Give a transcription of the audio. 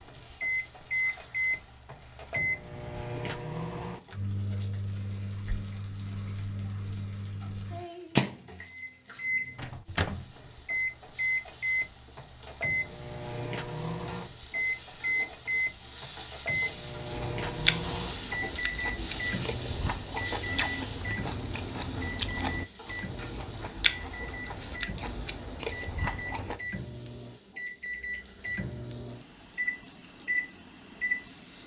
(no speech)